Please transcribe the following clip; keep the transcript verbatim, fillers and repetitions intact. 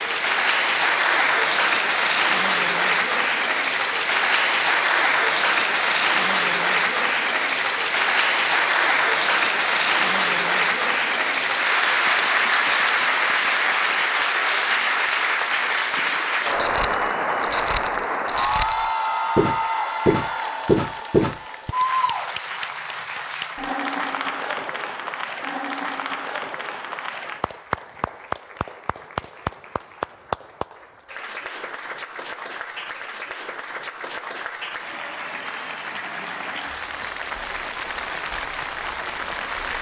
(no speech)